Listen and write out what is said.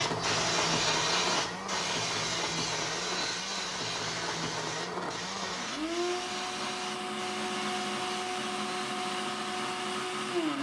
(no speech)